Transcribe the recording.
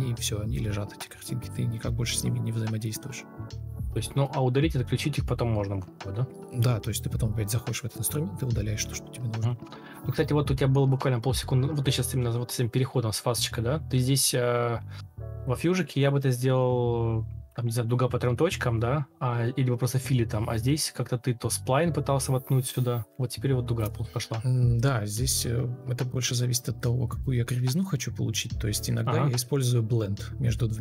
и все, они лежат, эти картинки, ты никак больше с ними не взаимодействуешь. То есть, а удалить, отключить их потом можно будет, да? Да, то есть ты потом опять заходишь в этот инструмент и удаляешь то, что тебе нужно. Ну, кстати, вот у тебя было буквально полсекунды, вот ты сейчас именно вот с этим переходом с фасочкой, да? Ты здесь во фьюжике я бы это сделал, там, не знаю, дуга по 3 точкам, да? Или просто филетом, а здесь как-то ты то сплайн пытался воткнуть сюда, вот теперь вот дуга пошла. Да, здесь это больше зависит от того, какую я кривизну хочу получить, то есть иногда я использую бленд между